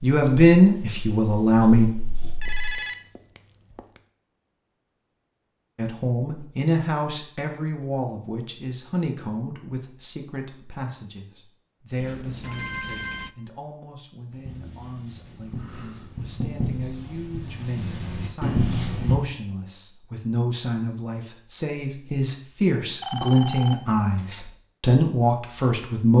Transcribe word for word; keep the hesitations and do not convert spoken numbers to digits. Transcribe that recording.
You have been, if you will allow me, at home in a house every wall of which is honeycombed with secret passages. There beside the gate, and almost within arm's length, was standing a huge man, silent, motionless, with no sign of life save his fierce, glinting eyes. Ten walked first with